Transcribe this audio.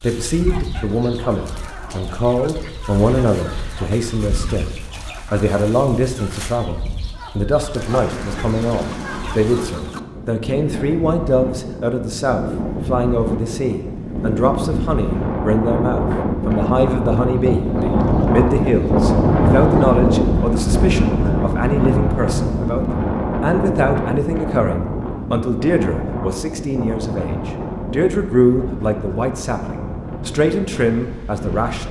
They perceived the woman coming and called on one another to hasten their step, as they had a long distance to travel, and the dusk of night was coming on. They did so. There came 3 white doves out of the south, flying over the sea, and drops of honey were in their mouth from the hive of the honeybee, amid the hills, without the knowledge or the suspicion of any living person about them, and without anything occurring until Deirdre was 16 years of age. Deirdre grew like the white sapling, straight and trim as the rash